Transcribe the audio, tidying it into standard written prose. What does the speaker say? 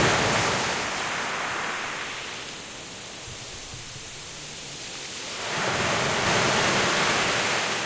(no speech)